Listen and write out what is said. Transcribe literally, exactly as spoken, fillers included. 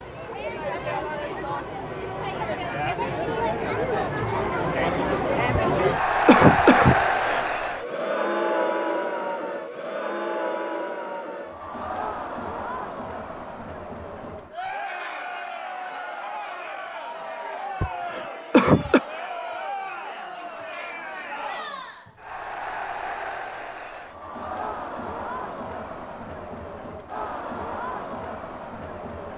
(no speech)